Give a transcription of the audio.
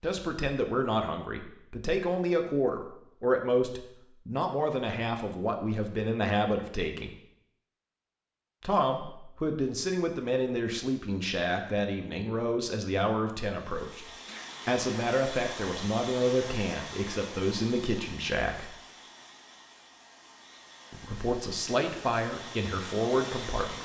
Just pretend that we're not hungry, but take only a quarter, or at most, not more than a half of what we have been in the habit of taking." Tom, who had been sitting with the men in their sleeping shack that evening, rose as the hour of 10 approached. As a matter of fact, there was not another can except those in the kitchen shack. Reports a slight fire in her forward compartment.